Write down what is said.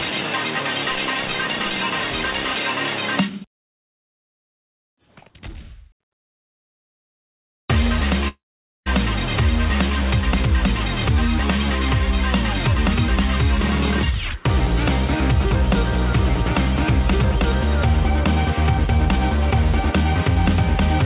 (no speech)